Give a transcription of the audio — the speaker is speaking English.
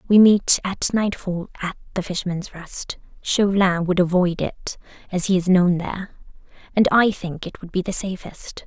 We meet at nightfall at the Fisherman's Rest. Chauvelin would avoid it, as he is known there, and I think it would be the safest.